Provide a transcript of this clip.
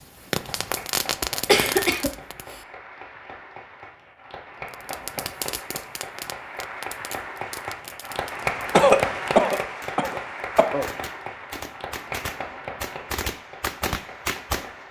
(no speech)